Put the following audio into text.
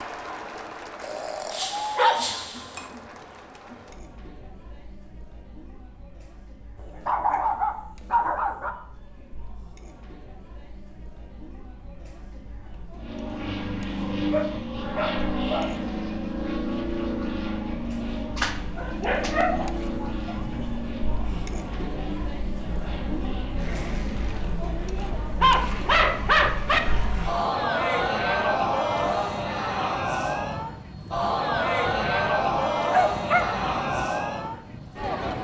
(no speech)